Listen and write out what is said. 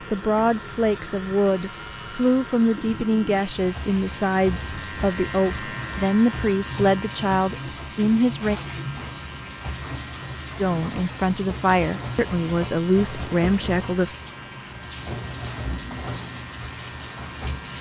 The broad flakes of wood flew from the deepening gashes in the sides of the oak. Then the priest led the child in his right stone in front of the fire. Certainly was a loose, ramshackle